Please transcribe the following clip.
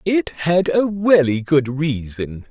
It had a really good reason.